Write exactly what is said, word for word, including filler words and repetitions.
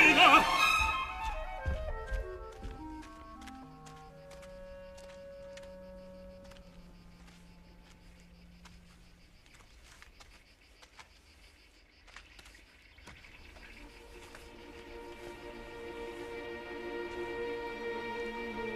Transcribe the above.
(no speech)